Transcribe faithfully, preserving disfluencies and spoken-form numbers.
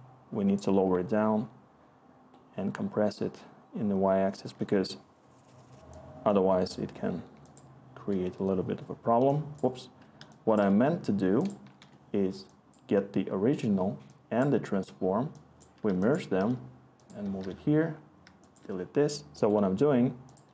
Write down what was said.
we need to lower it down and compress it in the y-axis, because otherwise it can create a little bit of a problem. Whoops. What I meant to do is get the original and the transform, we merge them and move it here, delete this. So what I'm doing